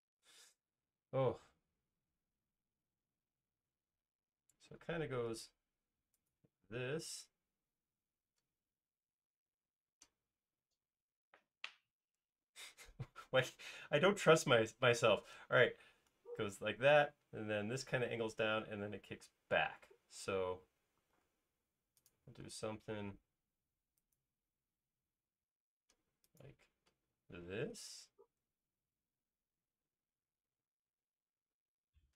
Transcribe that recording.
Oh. So it kind of goes this. Like, I don't trust myself. All right, goes like that, and then this kind of angles down, and then it kicks back. So I'll do something like this.